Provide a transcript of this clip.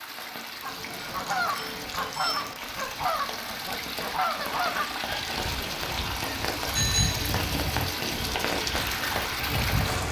(no speech)